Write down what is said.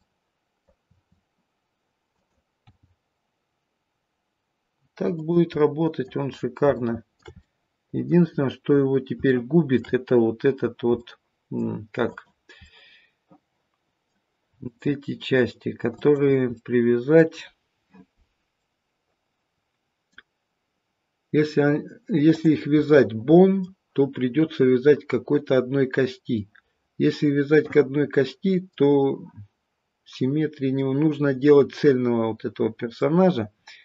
Так будет работать он шикарно. Единственное, что его теперь губит, это вот этот вот, как вот эти части, которые привязать. Если их вязать бон, то придется вязать к какой-то одной кости. Если вязать к одной кости, то симметрии не нужно делать цельного вот этого персонажа.